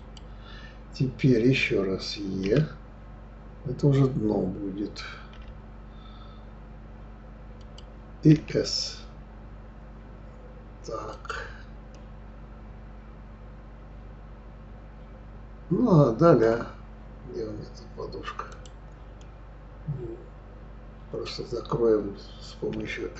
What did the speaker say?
Теперь еще раз Е. Это уже дно будет. И С. Так. Ну а далее. Где у меня тут подушка? Просто закроем с помощью